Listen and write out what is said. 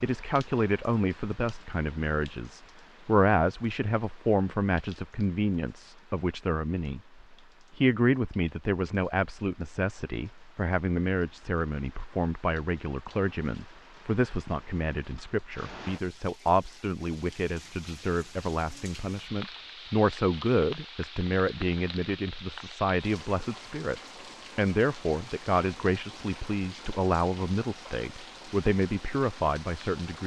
it is calculated only for the best kind of marriages, whereas we should have a form for matches of convenience, of which there are many. He agreed with me that there was no absolute necessity for having the marriage ceremony performed by a regular clergyman, for this was not commanded in Scripture, neither so obstinately wicked as to deserve everlasting punishment, nor so good as to merit being admitted into the society of blessed spirits, and therefore that God is graciously pleased to allow of a middle state, where they may be purified by certain degrees